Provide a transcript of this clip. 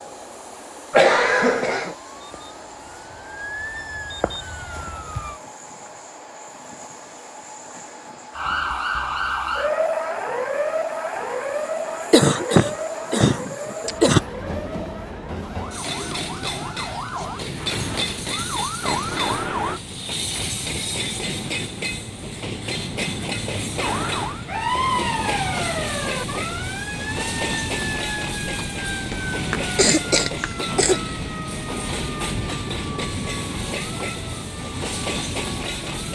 (no speech)